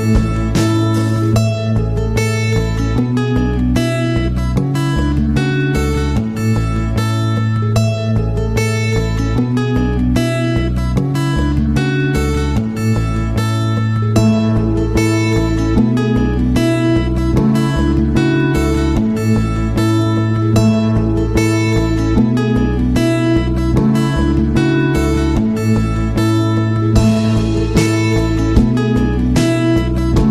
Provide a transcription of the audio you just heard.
(no speech)